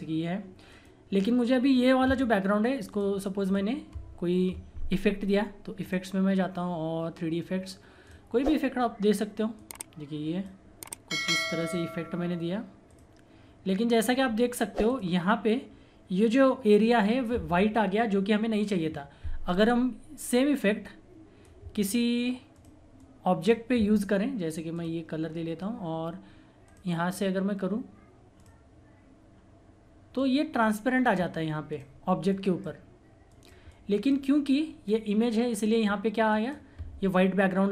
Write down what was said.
की है। लेकिन मुझे अभी ये वाला जो बैकग्राउंड है इसको सपोज़ मैंने कोई इफ़ेक्ट दिया तो इफ़ेक्ट्स में मैं जाता हूँ और 3D इफ़ेक्ट्स, कोई भी इफ़ेक्ट आप दे सकते हो। देखिए ये कुछ इस तरह से इफ़ेक्ट मैंने दिया। लेकिन जैसा कि आप देख सकते हो यहाँ पे ये जो एरिया है वो वाइट आ गया, जो कि हमें नहीं चाहिए था। अगर हम सेम इफ़ेक्ट किसी ऑब्जेक्ट पे यूज़ करें, जैसे कि मैं ये कलर दे लेता हूँ और यहाँ से अगर मैं करूँ तो ये ट्रांसपेरेंट आ जाता है यहाँ पे ऑब्जेक्ट के ऊपर। लेकिन क्योंकि ये इमेज है इसलिए यहाँ पे क्या आ गया, ये वाइट बैकग्राउंड